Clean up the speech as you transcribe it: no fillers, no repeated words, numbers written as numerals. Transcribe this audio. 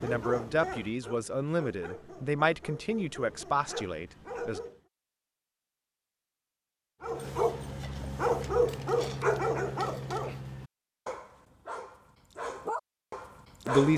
The number of deputies was unlimited. They might continue to expostulate. The